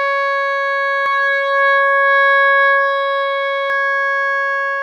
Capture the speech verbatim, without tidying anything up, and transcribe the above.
(no speech)